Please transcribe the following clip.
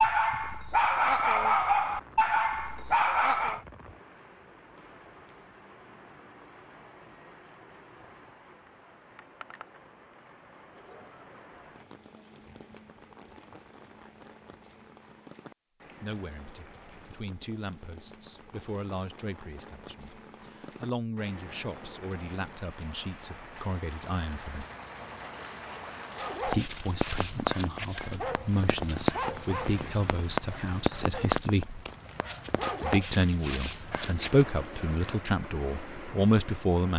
Uh-oh. Uh-oh. Nowhere in particular, between two lampposts before a large drapery establishment, a long range of shops already lapped up in sheets of corrugated iron for them. Deep-voiced presence on the hearthrug, motionless, with big elbows stuck out, said hastily, "The big turning wheel," and spoke up through the little trapdoor almost before the man